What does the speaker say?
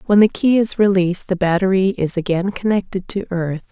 When the key is released, the battery is again connected to Earth.